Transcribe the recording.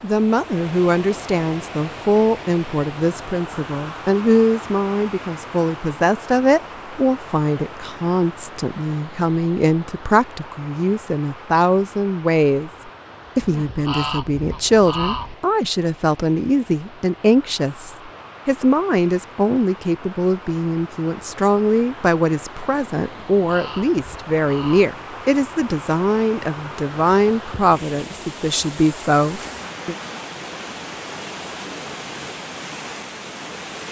The mother who understands the full import of this principle and whose mind becomes fully possessed of it will find it constantly coming into practical use in 1,000 ways. If he had been disobedient children, I should have felt uneasy and anxious. His mind is only capable of being influenced strongly by what is present or at least very near. It is the design of divine providence that this should be so.